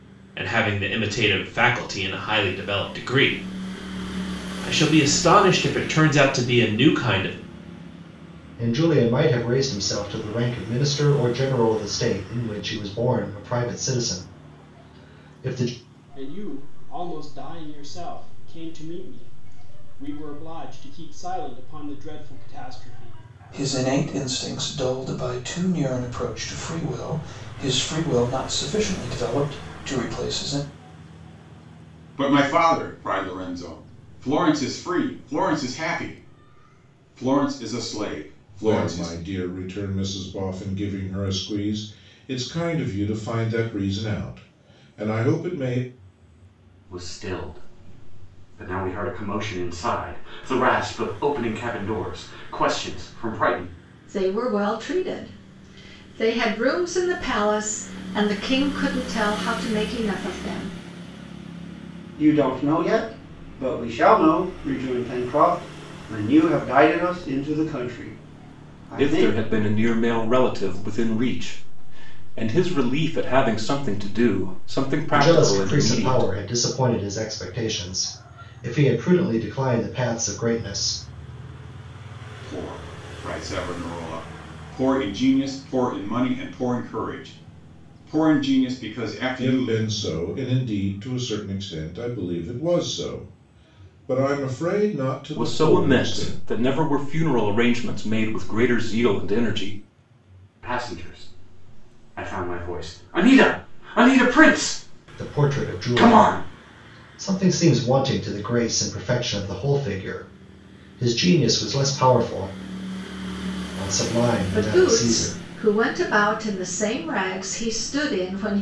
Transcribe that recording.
and having the imitative faculty in a highly developed degree. I shall be astonished if it turns out to be a new kind of... And Julian might have raised himself to the rank of minister or general of the state in which he was born, a private citizen. If the... And you, almost dying yourself, came to meet me. We were obliged to keep silent upon the dreadful catastrophe. His innate instincts dulled by too near an approach to free will, his free will not sufficiently developed to replace his... But my father, cried Lorenzo, Florence is free, Florence is happy. Florence is a slave. Florence is... my dear, returned Mrs. Boffin, giving her a squeeze. It's kind of you to find that reason out, and I hope it may... was stilled. But now we heard a commotion inside, the rasp of opening cabin doors, questions from Brighton. They were well treated. They had rooms in the palace, and the king couldn't tell how to make enough of them. You don't know yet, but we shall know, rejoined Pencroft, when you have guided us into the country. If there had been a near male relative within reach, and his relief at having something to do, something practical and immediate. The jealous caprice of power had disappointed his expectations. If he had prudently declined the paths of greatness. Poor, cried Savonarola. Poor in genius, poor in money, and poor in courage. Poor in genius because after you... It had been so, and indeed, to a certain extent, I believe it was so. But I'm afraid not to... was so immense that never were funeral arrangements made with greater zeal and energy. Passengers. I found my voice. Anita! Anita Prince! The portrait of Julian. Come on! Something seems wanting to the grace and perfection of the whole figure. His genius was less powerful and sublime than that of Caesar. Who went about in the same rags he stood in when